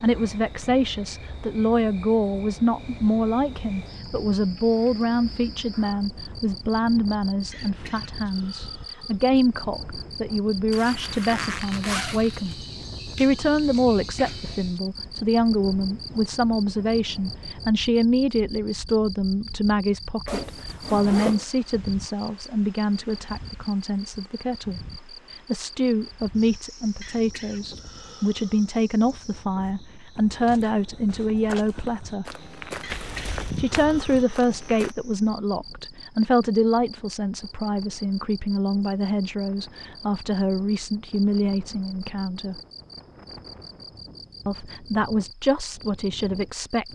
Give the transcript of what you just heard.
and it was vexatious that Lawyer Gore was not more like him, but was a bald, round-featured man with bland manners and fat hands, a gamecock that you would be rash to bet upon against Wakem. He returned them all except the thimble to the younger woman with some observation, and she immediately restored them to Maggie's pocket, while the men seated themselves and began to attack the contents of the kettle. A stew of meat and potatoes, which had been taken off the fire and turned out into a yellow platter. She turned through the first gate that was not locked, and felt a delightful sense of privacy in creeping along by the hedgerows after her recent humiliating encounter. That was just what he should have expected